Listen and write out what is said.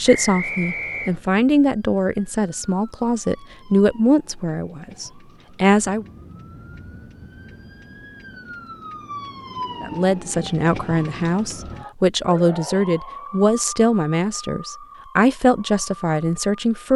it softly, and finding that door inside a small closet, knew at once where I was. That led to such an outcry in the house, which, although deserted, was still my master's. I felt justified in searching further